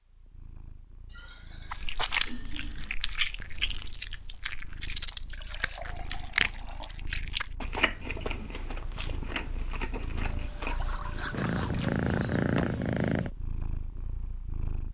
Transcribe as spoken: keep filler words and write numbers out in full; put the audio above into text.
(no speech)